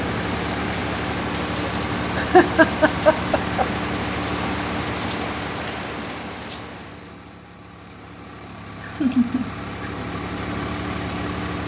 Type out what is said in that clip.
(no speech)